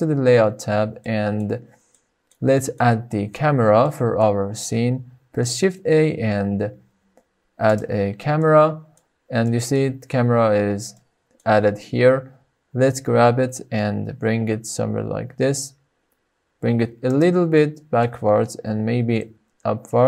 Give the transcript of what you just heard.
to the Layout tab and let's add the camera for our scene. Press Shift A and add a camera, and you see the camera is added here. Let's grab it and bring it somewhere like this. Bring it a little bit backwards and maybe upwards.